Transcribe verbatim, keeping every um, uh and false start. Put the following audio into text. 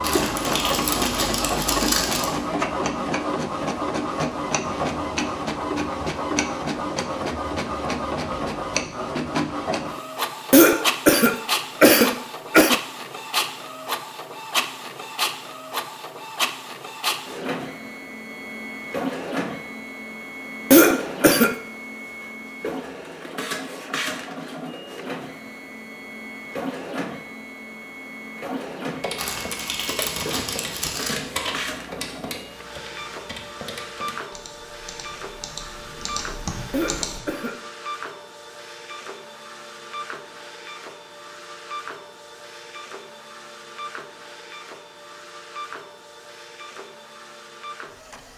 (no speech)